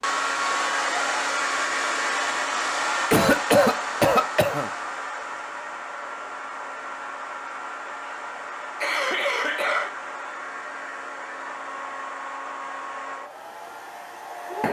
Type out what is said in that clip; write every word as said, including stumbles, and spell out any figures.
(no speech)